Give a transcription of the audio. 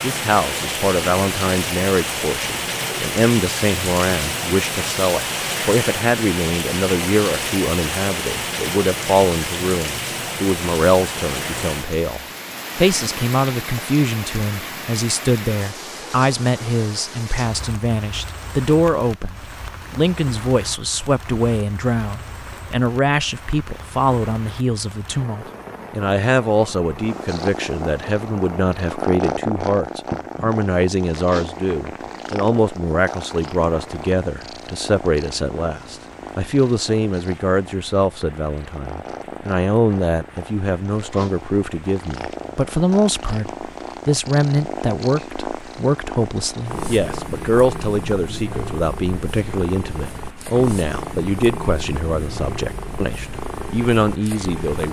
This house is part of Valentine's marriage portion, and M. de Saint Laurent wished to sell it, for if it had remained another year or two uninhabited, it would have fallen to ruin. It was Morel's turn to turn pale. Faces came out of the confusion to him as he stood there. Eyes met his and passed and vanished. The door opened. Lincoln's voice was swept away and drowned, and a rash of people followed on the heels of the tumult. And I have also a deep conviction that heaven would not have created two hearts, harmonizing as ours do, and almost miraculously brought us together, to separate us at last. I feel the same as regards yourself, said Valentine, and I own that if you have no stronger proof to give me. But for the most part, this remnant that worked hopelessly. Yes, but girls tell each other secrets without being particularly intimate. Own now that you did question her on the subject. Even uneasy though they